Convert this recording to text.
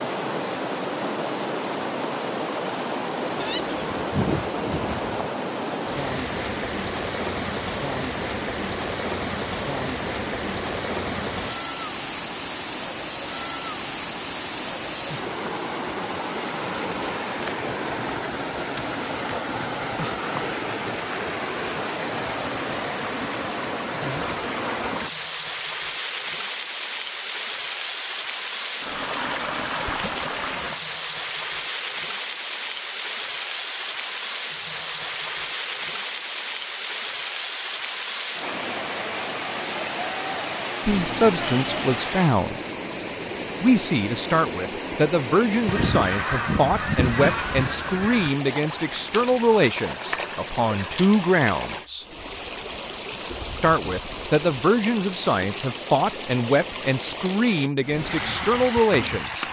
Right, right, right, right. The substance was found. We see, to start with, that the virgins of science have fought and wept and screamed against external relations upon two grounds. Start with that the virgins of science have fought and wept and screamed against external relations